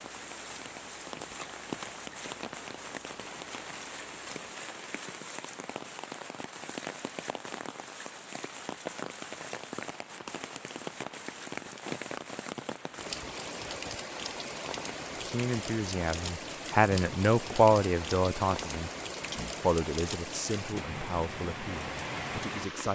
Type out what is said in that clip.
Keen enthusiasm had in it no quality of dilettantism, and followed Elizabeth's simple and powerful appeal. It was excitement.